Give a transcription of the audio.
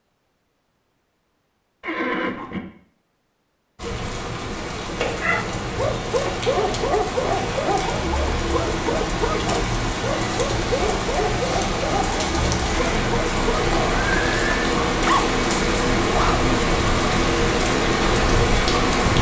(no speech)